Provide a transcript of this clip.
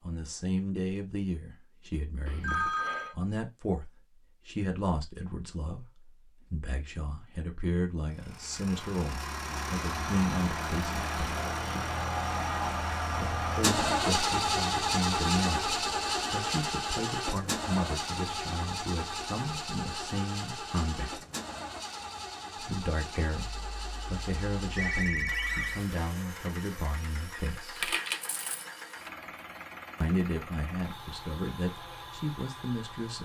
On the same day of the year she had married me. On that 4th, she had lost Edward's love, and Bagshaw had appeared like a sinister old, like a queen on the face of the that she should play the part of mother to this child who had come from the same convent. Her dark hair, like the hair of a Japanese, had come down and covered her body and her face. If I had discovered that she was the mistress